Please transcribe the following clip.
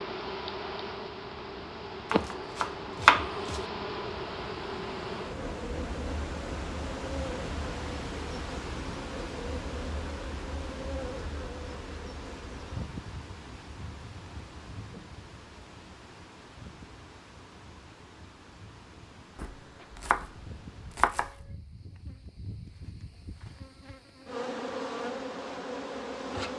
(no speech)